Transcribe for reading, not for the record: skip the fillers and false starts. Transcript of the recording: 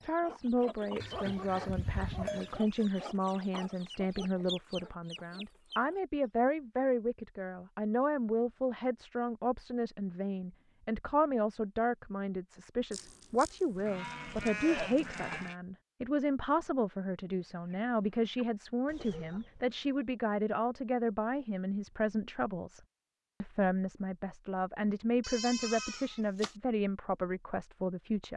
Charles Mowbray, exclaimed Rosalind passionately, clenching her small hands and stamping her little foot upon the ground. I may be a very, very wicked girl. I know I am wilful, headstrong, obstinate, and vain, and call me also dark-minded, suspicious, what you will, but I do hate that man. It was impossible for her to do so now, because she had sworn to him that she would be guided altogether by him in his present troubles. Firmness, my best love, and it may prevent a repetition of this very improper request for the future.